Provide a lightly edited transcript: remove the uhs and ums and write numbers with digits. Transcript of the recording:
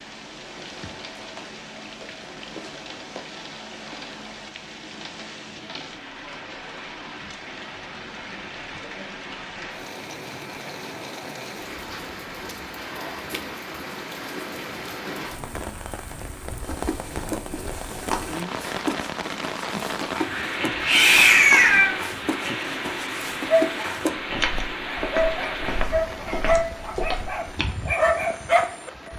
(no speech)